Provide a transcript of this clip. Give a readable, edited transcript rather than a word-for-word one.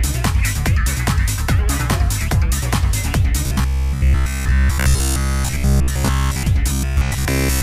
(no speech)